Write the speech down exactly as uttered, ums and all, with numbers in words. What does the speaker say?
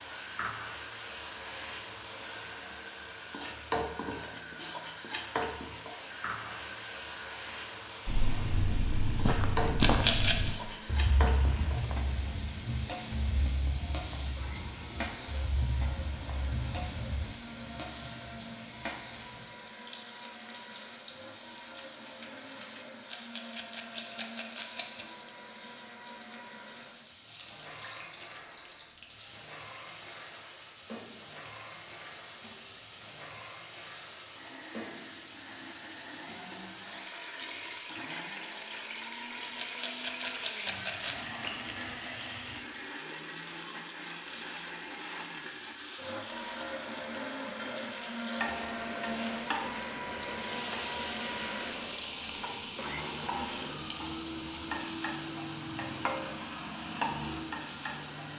(no speech)